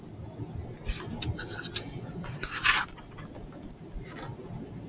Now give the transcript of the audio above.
(no speech)